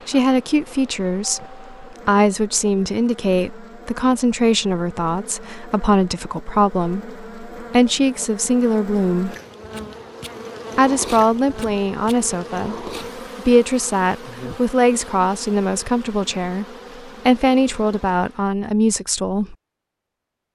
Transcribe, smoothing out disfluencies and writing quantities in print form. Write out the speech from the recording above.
She had acute features, eyes which seemed to indicate the concentration of her thoughts upon a difficult problem, and cheeks of singular bloom. Ada sprawled limply on a sofa. Beatrice sat, with legs crossed in the most comfortable chair, and Fanny twirled about on a music stool.